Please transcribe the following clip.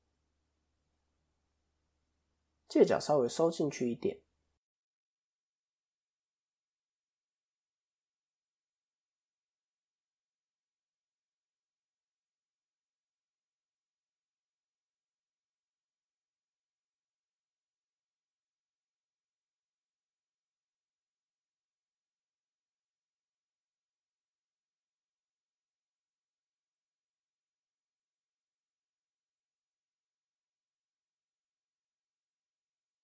戒角稍微收进去一点。